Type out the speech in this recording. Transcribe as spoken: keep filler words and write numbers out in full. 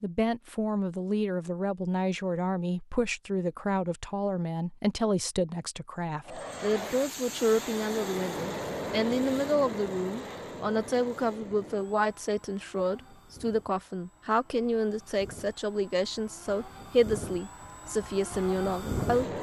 The bent form of the leader of the rebel Nyjord army pushed through the crowd of taller men until he stood next to Kraft. The birds were chirping under the window, and in the middle of the room, on a table covered with a white satin shroud, stood a coffin. How can you undertake such obligations so hideously, Sofia Semyonovna?